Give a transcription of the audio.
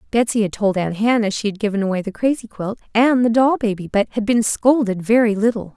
Betsy had told Aunt Hannah she had given away the crazy quilt and the doll baby, but had been scolded very little.